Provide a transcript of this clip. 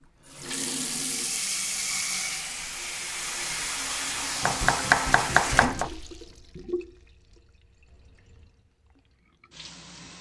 (no speech)